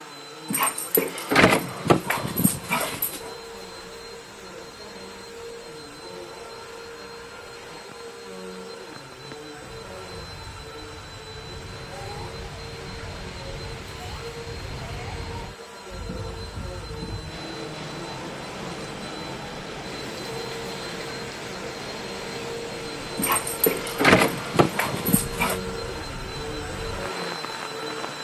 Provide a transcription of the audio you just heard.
(no speech)